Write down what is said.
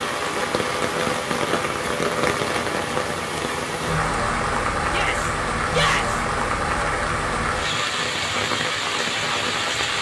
(no speech)